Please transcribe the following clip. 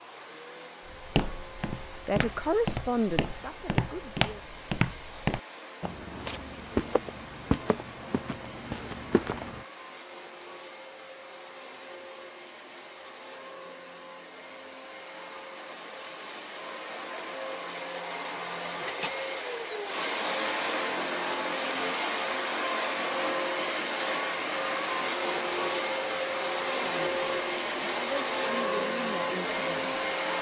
that a correspondent suffered a good deal.